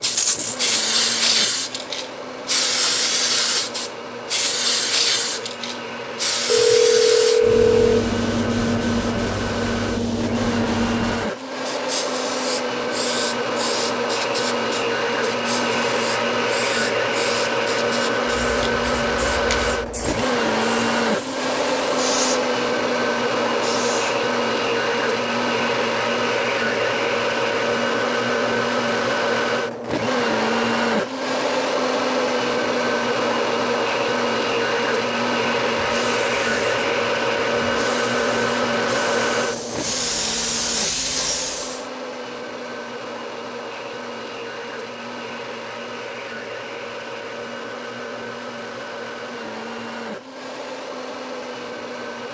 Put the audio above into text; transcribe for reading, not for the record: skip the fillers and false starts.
(no speech)